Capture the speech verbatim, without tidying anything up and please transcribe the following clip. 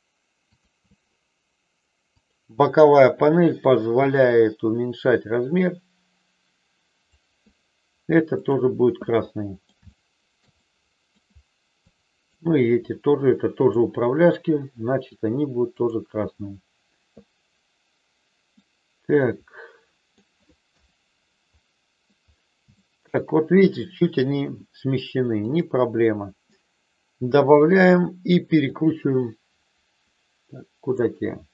Боковая панель позволяет уменьшать размер. Это тоже будет красный. Ну и эти тоже, это тоже управляшки, значит они будут тоже красные. Так. Так, вот видите, чуть они смещены, не проблема. Добавляем и перекручиваем. Так, куда те?